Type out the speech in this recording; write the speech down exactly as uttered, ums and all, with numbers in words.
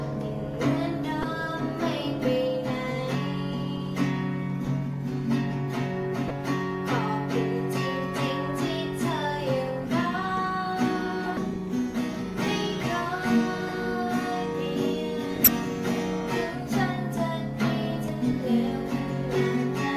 (no speech)